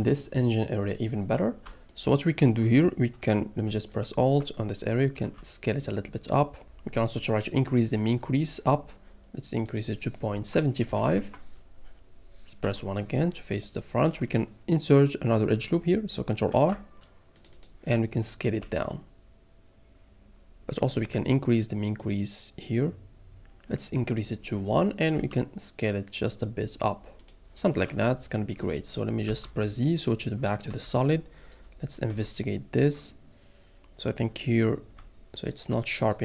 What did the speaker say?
this engine area even better. So what we can do here, let me just press Alt on this area. We can scale it a little bit up. We can also try to increase the mean crease up. Let's increase it to 0.75. Let's press 1 again to face the front. We can insert another edge loop here. So Control R, and we can scale it down. But also we can increase the mean crease here. Let's increase it to 1, and we can scale it just a bit up. Something like that. It's gonna be great. So let me just press Z, switch it back to the solid. Let's investigate this. So I think here, so it's not sharp